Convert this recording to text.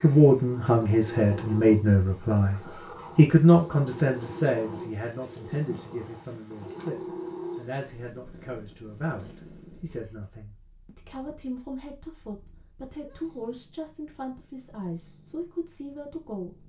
The warden hung his head and made no reply. He could not condescend to say that he had not intended to give his son-in-law the slip, and as he had not the courage to avow it, he said nothing. It covered him from head to foot, but had 2 holes just in front of his eyes, so he could see where to go.